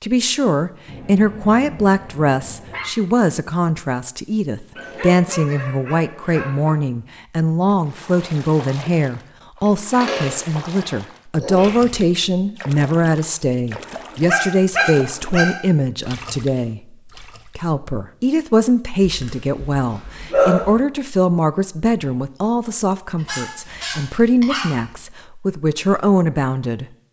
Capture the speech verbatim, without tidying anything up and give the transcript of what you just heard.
To be sure, in her quiet black dress she was a contrast to Edith, dancing in her white crepe mourning and long floating golden hair, all softness and glitter, a dull rotation, never at a stay, yesterday's face twin image of today. Cowper. Edith was impatient to get well, in order to fill Margaret's bedroom with all the soft comforts and pretty knick-knacks with which her own abounded.